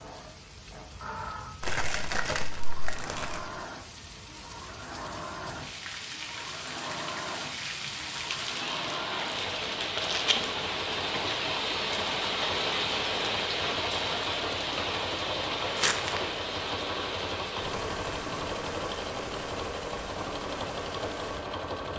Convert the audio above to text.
(no speech)